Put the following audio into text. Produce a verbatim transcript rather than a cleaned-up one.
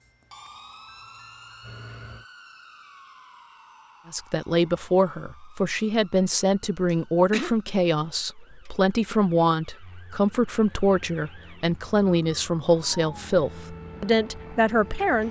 task that lay before her, for she had been sent to bring order from chaos, plenty from want, comfort from torture, and cleanliness from wholesale filth. That her parents